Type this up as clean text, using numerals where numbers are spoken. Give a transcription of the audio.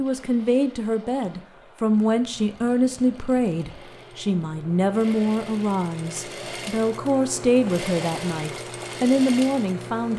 was conveyed to her bed, from whence she earnestly prayed she might never more arise. Belcour stayed with her that night, and in the morning found